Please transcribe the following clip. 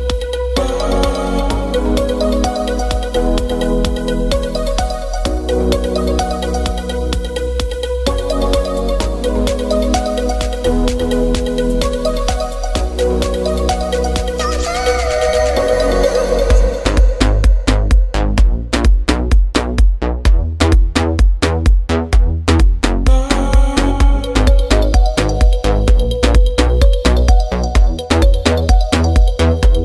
(no speech)